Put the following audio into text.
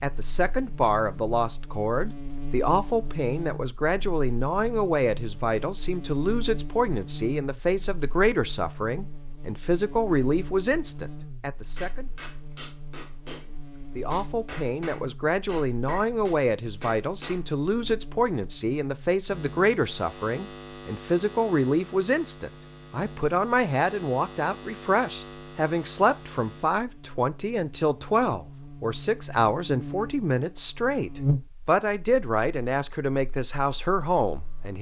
At the second bar of the lost chord, the awful pain that was gradually gnawing away at his vitals seemed to lose its poignancy in the face of the greater suffering, and physical relief was instant. At the second... The awful pain that was gradually gnawing away at his vitals seemed to lose its poignancy in the face of the greater suffering, and physical relief was instant. I put on my hat and walked out refreshed, having slept from 5:20 until 12, or 6 hours and 40 minutes straight. But I did write and ask her to make this house her home, and